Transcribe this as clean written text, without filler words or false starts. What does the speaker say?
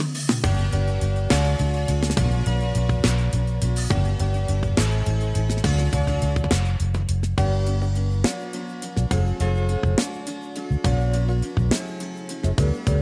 (no speech)